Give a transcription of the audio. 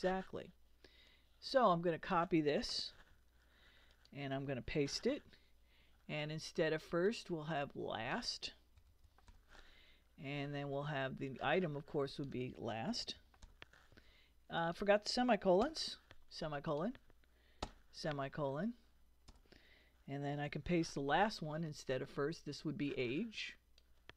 Exactly. So I'm going to copy this and I'm going to paste it. And instead of first, we'll have last. And then we'll have the item, of course, would be last. Forgot the semicolons. Semicolon. Semicolon. And then I can paste the last one instead of first. This would be age.